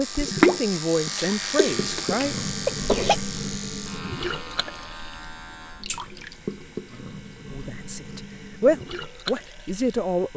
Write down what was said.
with his hissing voice and praised Christ. Oh, that's it. Well, what is it all